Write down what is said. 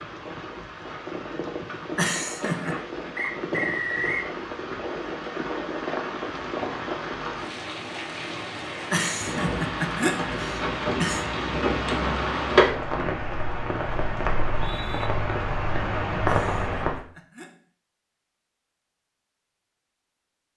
(no speech)